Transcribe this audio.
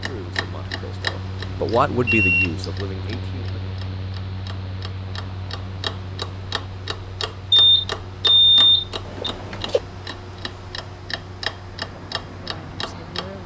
cruise in Monte Cristo. But what would be the use of living 1800?